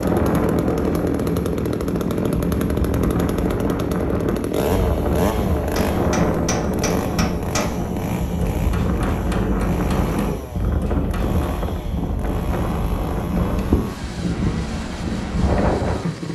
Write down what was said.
(no speech)